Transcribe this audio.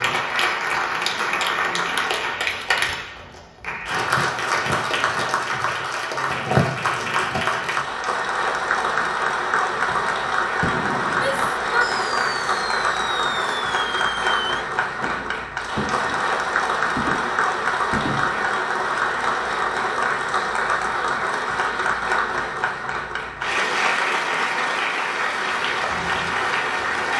(no speech)